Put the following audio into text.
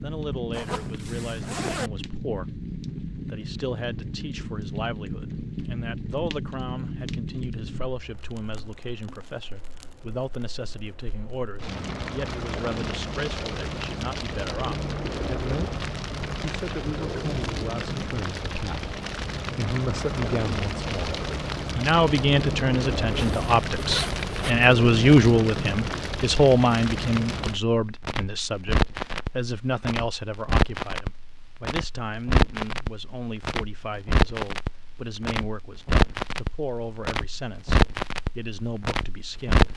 Then a little later it was realized that the man was poor, that he still had to teach for his livelihood, and that though the Crown had continued his fellowship to him as Lucasian professor, without the necessity of taking orders, yet it was rather disgraceful that he should not be better off. At length, he said that we were coming to the last terms of camp, and he must set me down once more. He now began to turn his attention to optics, and as was usual with him, his whole mind became absorbed in this subject, as if nothing else had ever occupied him. By this time, Newton was only 45 years old, but his main work was done. To pore over every sentence, it is no book to be skimmed.